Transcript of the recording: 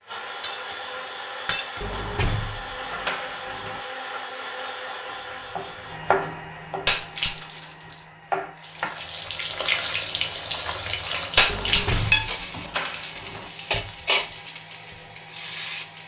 (no speech)